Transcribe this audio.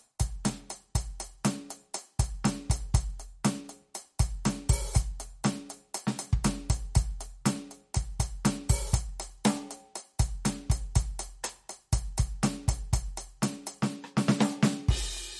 (no speech)